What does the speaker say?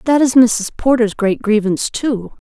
That is Mrs. Porter's great grievance, too.